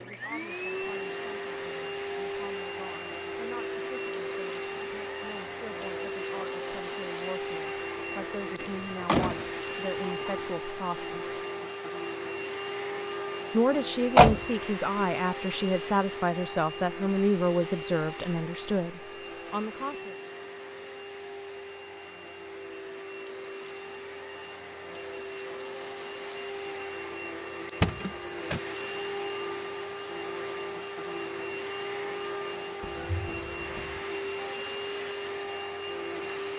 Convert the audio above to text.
Like those of whom he now watched their ineffectual precautions. Nor did she again seek his eye after she had satisfied herself that her maneuver was observed and understood. On the contrary,